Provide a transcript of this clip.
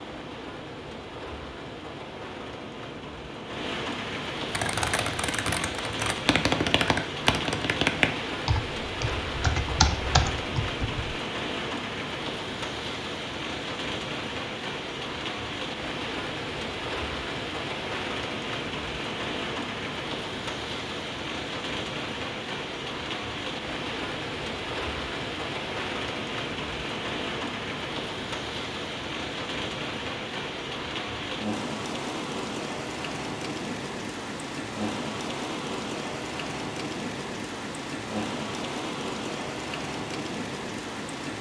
(no speech)